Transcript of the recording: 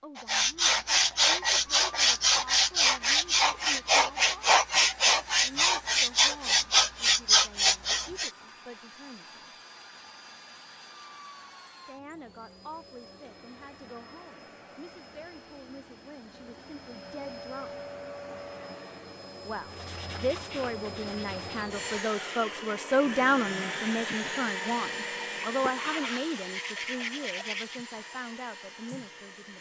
Oh, Diane, I'm surprised that it's possible you're really taking the CAD class. Nice go home, repeated Diana, eagerly but determined. Diana got awfully sick and had to go home. Mrs. Barry told Mrs. Lynde she was simply dead drunk. Well, this story will be a nice handle for those folks who are so down on me for making currant wine, although I haven't made any for 3 years, ever since I found out that the minister didn't